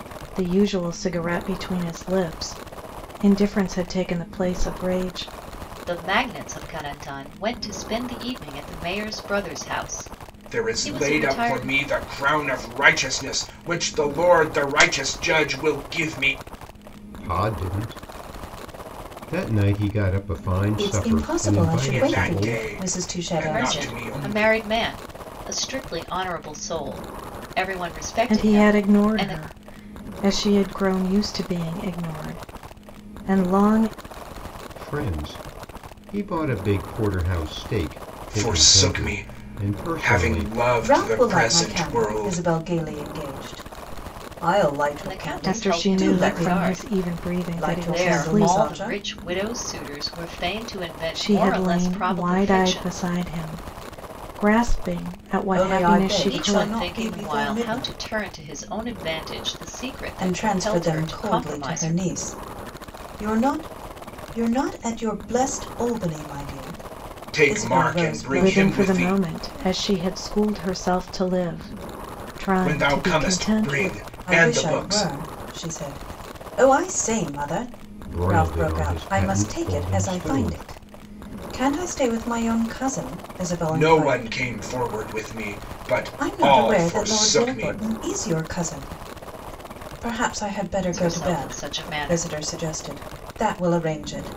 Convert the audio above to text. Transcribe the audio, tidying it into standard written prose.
the usual cigarette between his lips. Indifference had taken the place of rage. The magnates of Carentan went to spend the evening at the mayor's brother's house. There is laid up for me the crown of righteousness, which the Lord the righteous judge will give me. Pa didn't. That night he got up a fine supper. It's impossible I should wait for you, Mrs. Touchett. A married man, a strictly honorable soul. Everyone respected him. And he had ignored her, as she had grown used to being ignored. And long... Friends. He bought a big porterhouse steak. Forsook me, having loved the present world. Isabel gaily engaged. I'll light her candle. After she knew that from his even breathing that he was asleep, all the rich widow suitors were fain to invent more or less probable fiction. She had lain wide-eyed beside him, grasping at what happiness she could. Thinking while how to turn to his own advantage the secret that and transfer them coldly to her niece. You're not at your blessed Albany, my dear. Take Mark and bring him with thee. Living for the moment, as she had schooled herself to live, trying when thou to be comest, bring and the books. I wish I were, she said. Oh, I say, Mother, Ralph broke out. I must take it as I find it. Can't I stay with my own cousin, Isabel? No one came forward with me, but all forsook me. I'm not aware that Lord Warburton is your cousin. Perhaps I had better go to bed, the visitor suggested. That will arrange it.